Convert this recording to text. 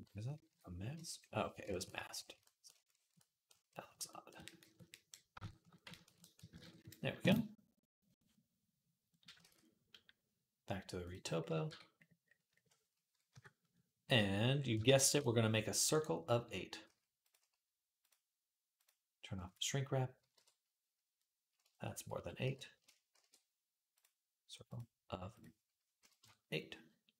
Is that a mask? Oh, okay, it was masked. That looks odd. There we go. Back to the retopo. And you guessed it, we're going to make a circle of 8. Turn off the shrink wrap. That's more than 8. Circle of 8.